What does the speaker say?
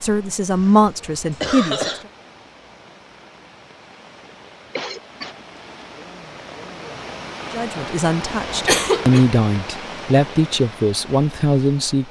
Sir, this is a monstrous and hideous... Judgment is untouched. And he died, left each of us 1,000 Sikh